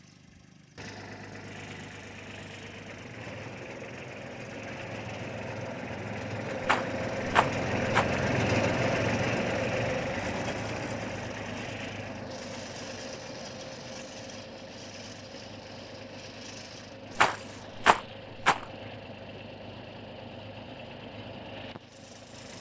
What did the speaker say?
(no speech)